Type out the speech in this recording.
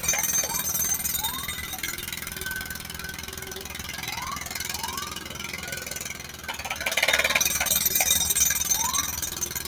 (no speech)